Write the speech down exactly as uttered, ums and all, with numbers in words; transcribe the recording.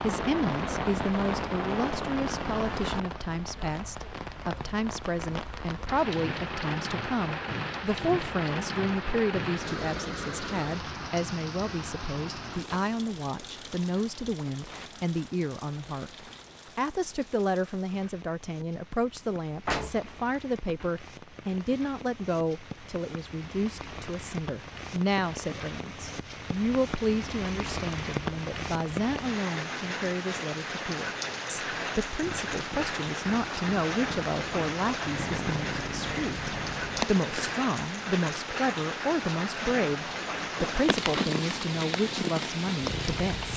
His Eminence is the most illustrious politician of times past, of times present, and probably of times to come. The four friends during the period of these two absences had, as may well be supposed, the eye on the watch, the nose to the wind, and the ear on the heart. Athos took the letter from the hands of D'Artagnan, approached the lamp, set fire to the paper, and did not let go till it was reduced to a cinder. "Now," said Aramis, "you will please to understand, gentlemen, that Bazin alone can carry this letter to Tours. The principal question is not to know which of our four lackeys is the most discreet, the most strong, the most clever, or the most brave. The principal thing is to know which loves money the best.